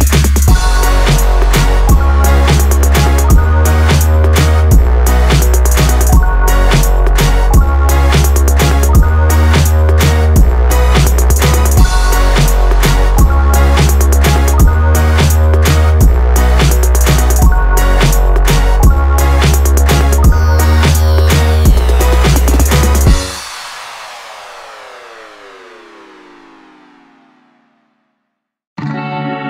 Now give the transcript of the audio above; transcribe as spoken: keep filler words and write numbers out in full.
(no speech)